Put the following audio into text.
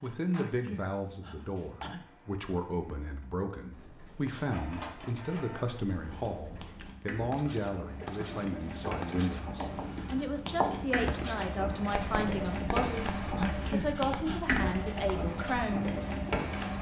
Within the big valves of the door, which were open and broken, we found, instead of the customary hall, a long gallery lit by many side windows. And it was just the 8th night after my finding of the body that I got into the hands of Abel Crone.